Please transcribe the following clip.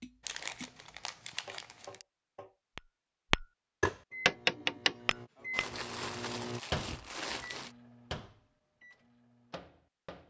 (no speech)